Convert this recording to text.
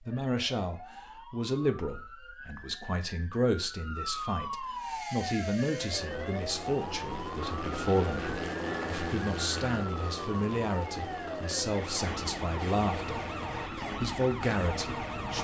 The Maréchal was a liberal and was quite engrossed in this fight, not even noticing the misfortune that had befallen him. He could not stand his familiarity, his self-satisfied laughter, his vulgarity, which